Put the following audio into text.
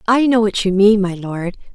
I know what you mean, my lord,